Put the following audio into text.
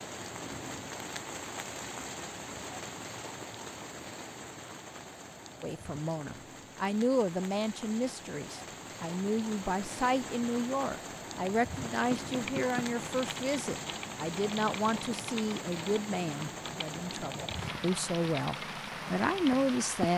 Away from Mona. I knew of the mansion mysteries. I knew you by sight in New York. I recognized you here on your first visit. I did not want to see a good man get in trouble. Do so well. But I noticed that